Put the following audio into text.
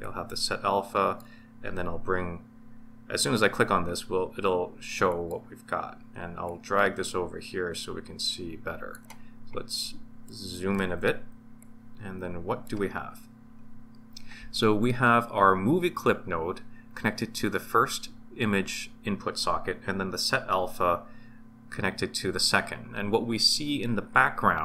I'll have the set alpha, and then I'll bring, as soon as I click on this, it'll show what we've got. And I'll drag this over here so we can see better. So let's zoom in a bit, and then what do we have? So we have our movie clip node connected to the first image input socket, and then the set alpha connected to the second. And what we see in the background